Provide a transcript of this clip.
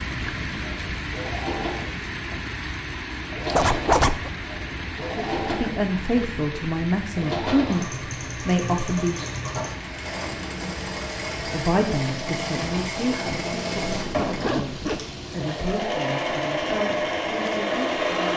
Being unfaithful to my maxim of prudence may often be a bypass to suddenly suicide. Education is